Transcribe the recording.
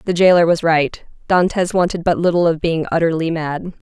The jailer was right. Dantes wanted but little of being utterly mad.